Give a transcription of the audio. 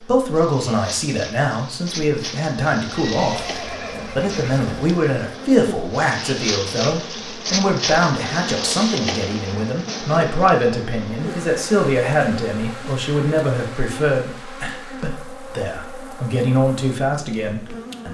Both Ruggles and I see that now, since we have had time to cool off. But at the moment, we were in a fearful wax at the old fellow, and we're bound to hatch up something to get even with him. My private opinion is that Sylvia hadn't any, or she would never have preferred... But there, I'm getting on too fast again.